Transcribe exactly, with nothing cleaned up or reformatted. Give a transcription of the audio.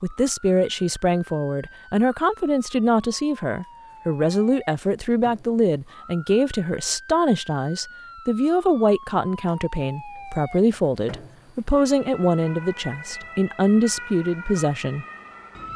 With this spirit she sprang forward, and her confidence did not deceive her. Her resolute effort threw back the lid and gave to her astonished eyes the view of a white cotton counterpane, properly folded, reposing at one end of the chest, in undisputed possession.